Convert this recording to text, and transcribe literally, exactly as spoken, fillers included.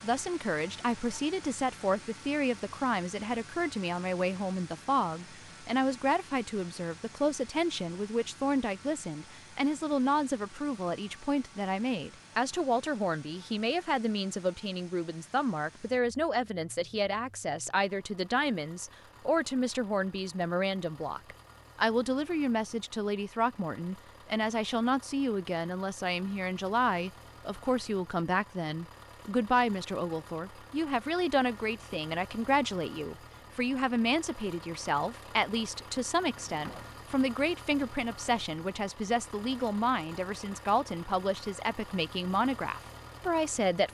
Thus encouraged, I proceeded to set forth the theory of the crime as it had occurred to me on my way home in the fog, and I was gratified to observe the close attention with which Thorndyke listened, and his little nods of approval at each point that I made. As to Walter Hornby, he may have had the means of obtaining Reuben's thumb mark, but there is no evidence that he had access either to the diamonds or to Mister Hornby's memorandum block. I will deliver your message to Lady Throckmorton, and as I shall not see you again unless I am here in July, of course you will come back then. Goodbye, Mister Oglethorpe. You have really done a great thing, and I congratulate you, for you have emancipated yourself, at least to some extent, from the great fingerprint obsession which has possessed the legal mind ever since Galton published his epoch-making monograph. For I said that